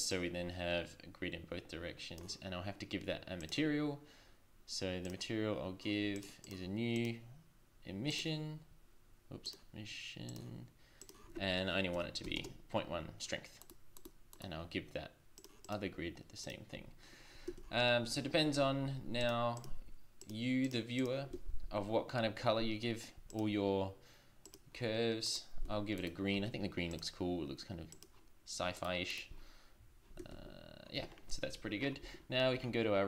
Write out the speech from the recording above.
So we then have a grid in both directions, and I'll have to give that a material. So the material I'll give is a new emission, and I only want it to be 0.1 strength, and I'll give that other grid the same thing. So it depends on now you, the viewer, of what kind of color you give all your curves. I'll give it a green. I think the green looks cool. It looks kind of sci-fi-ish. Yeah, so that's pretty good. Now we can go to our